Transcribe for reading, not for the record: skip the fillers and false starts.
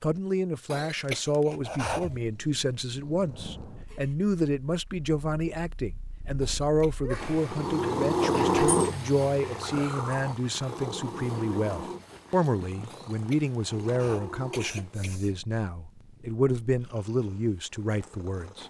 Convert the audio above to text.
Suddenly in a flash I saw what was before me in 2 senses at once, and knew that it must be Giovanni acting, and the sorrow for the poor hunted wretch was turned to joy at seeing a man do something supremely well. Formerly, when reading was a rarer accomplishment than it is now, it would have been of little use to write the words.